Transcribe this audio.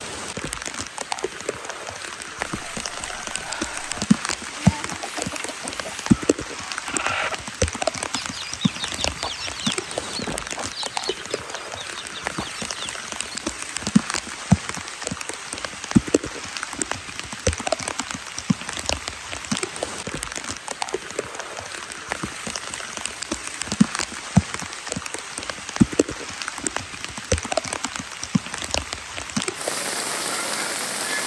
(no speech)